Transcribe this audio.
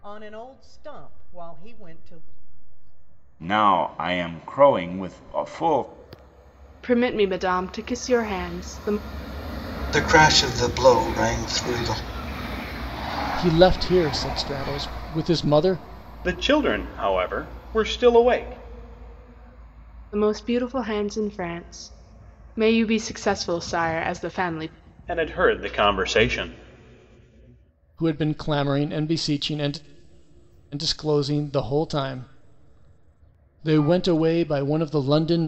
on an old stump while he went to... Now I am crowing with a full... Permit me, madame, to kiss your hands. The crash of the blow rang through the... He left here, said Stratos, with his mother. The children, however, were still awake. The most beautiful hands in France. May you be successful, sire, as the family... And had heard the conversation. Who had been clamoring and beseeching and disclosing the whole time. They went away by one of the London